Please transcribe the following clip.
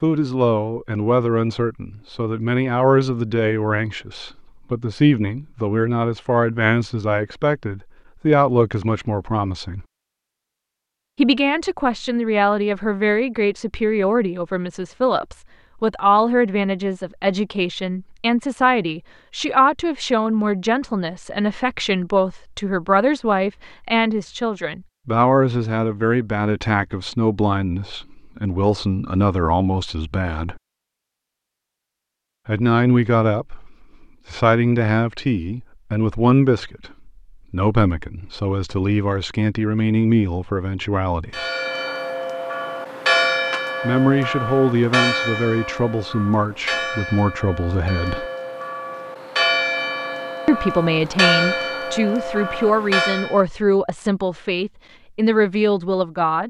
Food is low and weather uncertain, so that many hours of the day were anxious. But this evening, though we are not as far advanced as I expected, the outlook is much more promising. He began to question the reality of her very great superiority over Mrs. Phillips. With all her advantages of education and society, she ought to have shown more gentleness and affection both to her brother's wife and his children. Bowers has had a very bad attack of snow blindness, and Wilson another almost as bad. At 9 we got up, deciding to have tea, and with 1 biscuit, no pemmican, so as to leave our scanty remaining meal for eventualities. Memory should hold the events of a very troublesome march, with more troubles ahead. People may attain to, through pure reason or through a simple faith in the revealed will of God,